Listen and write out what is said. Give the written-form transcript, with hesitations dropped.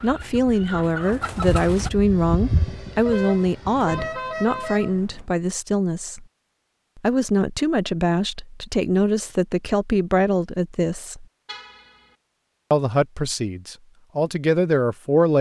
Not feeling, however, that I was doing wrong, I was only awed, not frightened, by the stillness. I was not too much abashed to take notice that the Kelpie bridled at this. How the hut proceeds. Altogether there are 4 layers.